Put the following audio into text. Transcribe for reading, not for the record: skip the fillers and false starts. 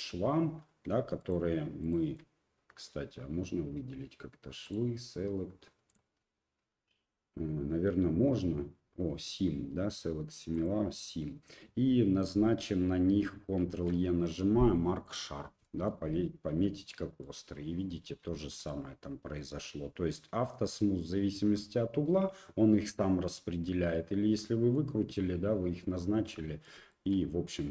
швам, да, которые мы, кстати, можно выделить как-то швы, select, наверное, можно. Sim, да, select similar, sim. И назначим на них Ctrl-E нажимаем, mark sharp, да, пометить как острый. И видите, то же самое там произошло. То есть автосмуз в зависимости от угла, он их сам распределяет. Или если вы выкрутили, да, вы их назначили. И, в общем,